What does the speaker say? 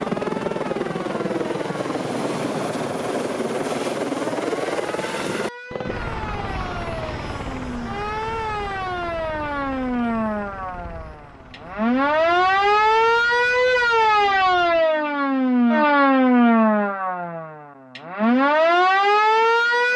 (no speech)